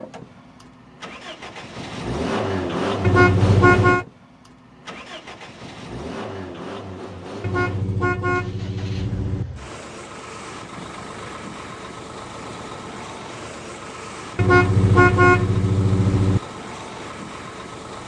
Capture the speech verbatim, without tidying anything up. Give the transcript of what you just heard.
(no speech)